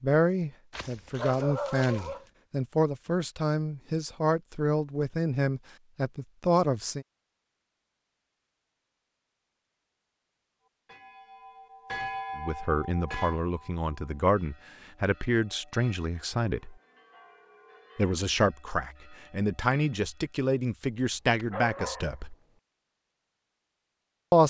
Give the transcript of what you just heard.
Barry had forgotten Fanny, and for the first time his heart thrilled within him at the thought of seeing. With her in the parlor looking onto the garden, had appeared strangely excited. There was a sharp crack, and the tiny gesticulating figure staggered back a step. Lost